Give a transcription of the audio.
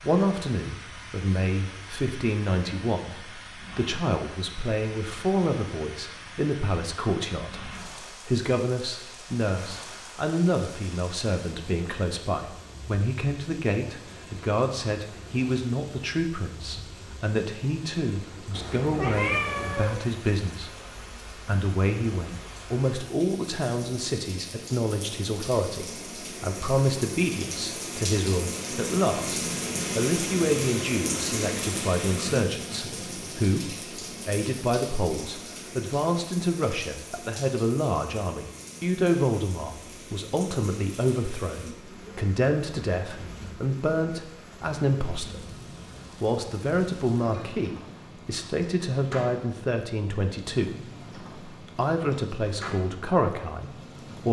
One afternoon of May 1591, the child was playing with 4 other boys in the palace courtyard, his governess, nurse, and another female servant being close by. When he came to the gate, the guard said he was not the true prince, and that he too must go away about his business. And away he went. Almost all the towns and cities acknowledged his authority and promised obedience to his rule. At last, a Lithuanian Jew selected by the insurgents, who, aided by the Poles, advanced into Russia at the head of a large army. Udo Waldemar was ultimately overthrown, condemned to death, and burnt as an impostor, whilst the veritable Marquis is stated to have died in 1322, either at a place called Korakaj